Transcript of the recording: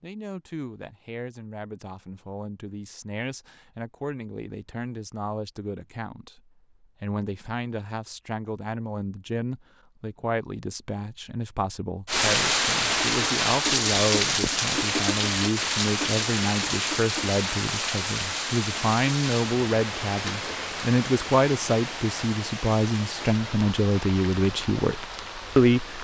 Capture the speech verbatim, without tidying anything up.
They know, too, that hares and rabbits often fall into these snares, and accordingly they turn this knowledge to good account. And when they find a half-strangled animal in the gin, they quietly dispatch, and if possible, carry it home. It was the awful row this happy family used to make every night which first led to the discovery. It was a fine, noble red tabby, and it was quite a sight to see the surprising strength and agility with which he worked.